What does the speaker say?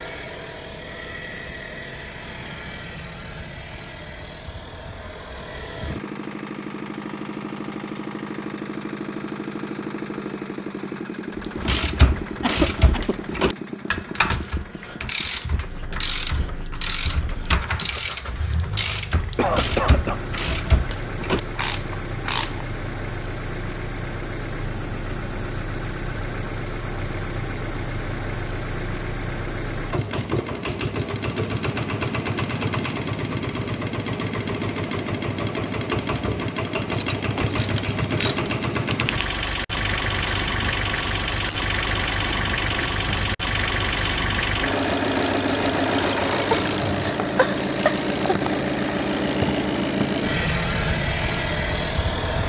(no speech)